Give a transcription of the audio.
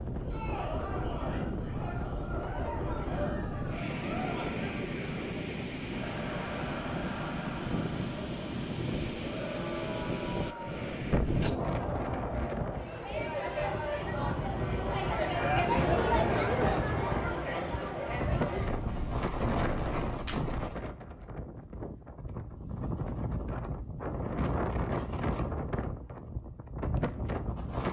(no speech)